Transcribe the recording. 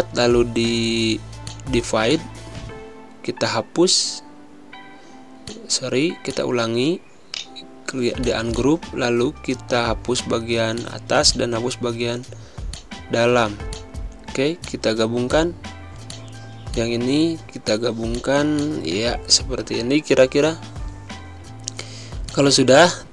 lalu di divide kita hapus, kita ulangi, di ungroup, lalu kita hapus bagian atas dan hapus bagian dalam. Oke, kita gabungkan. Yang ini kita gabungkan ya seperti ini kira-kira. Kalau sudah,